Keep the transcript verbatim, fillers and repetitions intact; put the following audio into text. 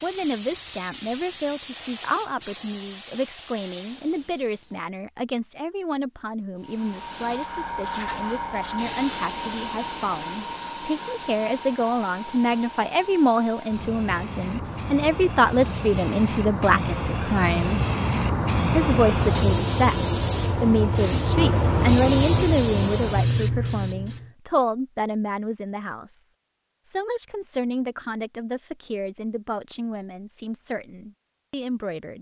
women of this camp never fail to seize all opportunities of exclaiming, in the bitterest manner, against every one upon whom even the slightest suspicion of indiscretion or unchastity has fallen, taking care as they go along to magnify every molehill into a mountain, and every thoughtless freedom into the blackest of crimes. His voice betrayed his sex. The maidservant shrieked, and running into the room where the rites were performing, told that a man was in the house. So much concerning the conduct of the fakirs in debauching women seems certain. Embroidered.